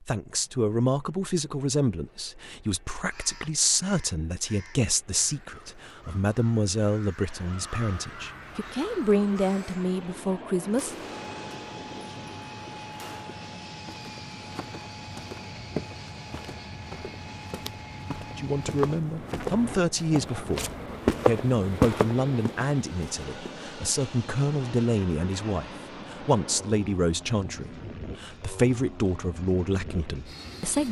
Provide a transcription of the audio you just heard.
Thanks to a remarkable physical resemblance, he was practically certain that he had guessed the secret of Mademoiselle Le Breton's parentage. You can't bring them to me before Christmas. Do you want to remember? Some 30 years before, he had known, both in London and in Italy, a certain Colonel Delaney and his wife, once Lady Rose Chantry, the favourite daughter of Lord Lackington.